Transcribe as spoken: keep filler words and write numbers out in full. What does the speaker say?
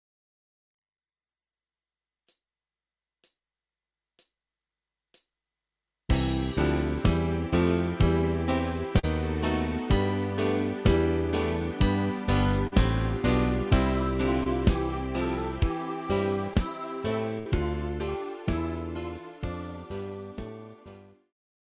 (no speech)